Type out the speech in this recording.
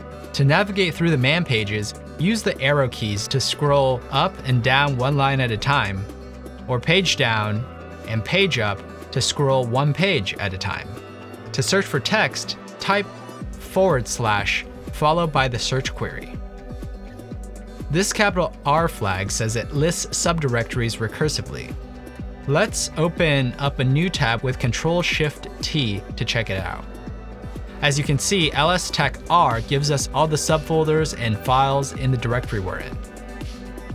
To navigate through the man pages, use the arrow keys to scroll up and down one line at a time, or page down and page up to scroll one page at a time. To search for text, type / followed by the search query. This capital R flag says it lists subdirectories recursively. Let's open up a new tab with Ctrl-Shift-T to check it out. As you can see, lstech-r gives us all the subfolders and files in the directory we're in.